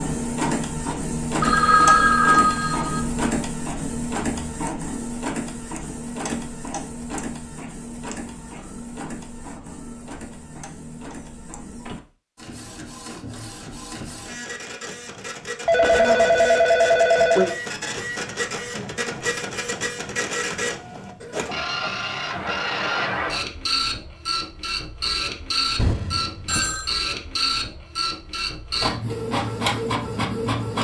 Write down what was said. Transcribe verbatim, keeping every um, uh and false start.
(no speech)